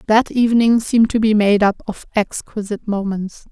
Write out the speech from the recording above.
That evening seemed to be made up of exquisite moments.